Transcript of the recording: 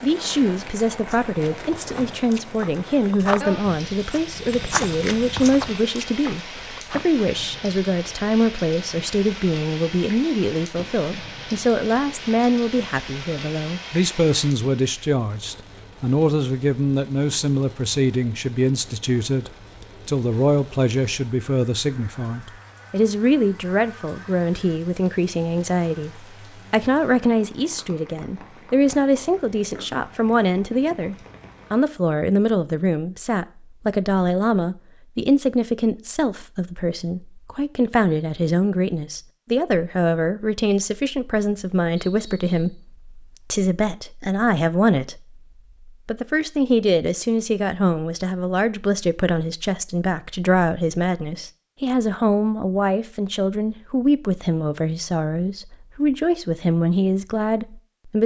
These shoes possess the property of instantly transporting him who has them on to the place or the period in which he most wishes to be. Every wish, as regards time or place or state of being, will be immediately fulfilled, and so at last man will be happy here below. These persons were discharged, and orders were given that no similar proceeding should be instituted till the royal pleasure should be further signified. It is really dreadful, groaned he, with increasing anxiety. I cannot recognize East Street again. There is not a single decent shop from one end to the other. On the floor, in the middle of the room, sat, like a Dalai Lama, the insignificant self of the person, quite confounded at his own greatness. The other, however, retained sufficient presence of mind to whisper to him, "'Tis a bet, and I have won it." But the first thing he did as soon as he got home was to have a large blister put on his chest and back to draw out his madness. He has a home, a wife, and children, who weep with him over his sorrows, who rejoice with him when he is glad, and